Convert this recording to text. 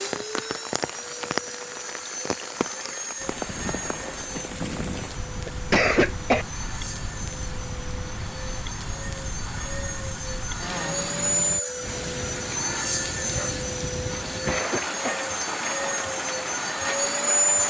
(no speech)